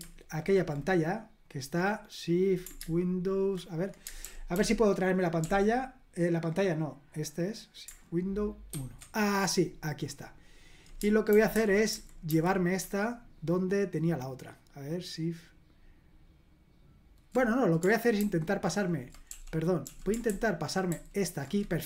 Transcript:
aquella pantalla que está Shift, Windows, a ver si puedo traerme la pantalla. La pantalla no, este es Windows 1. Ah, sí, aquí está. Y lo que voy a hacer es llevarme esta donde tenía la otra. A ver, Shift. Bueno, no, lo que voy a hacer es intentar pasarme, perdón, voy a intentar pasarme esta aquí, perfecto.